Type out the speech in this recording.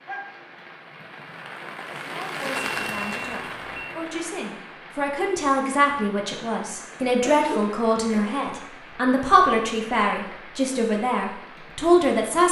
What did you see? For I couldn't tell exactly which it was, in a dreadful cold in her head, and the poplar tree fairy, just over there, told her that